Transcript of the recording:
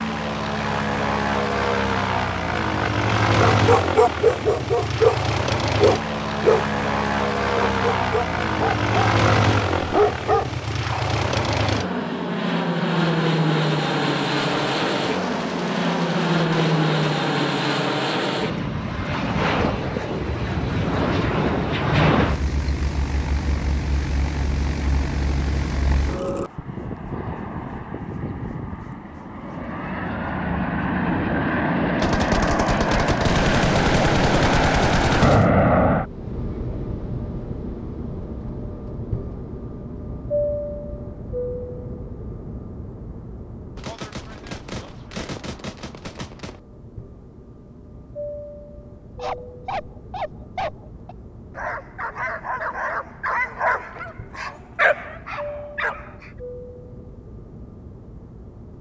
(no speech)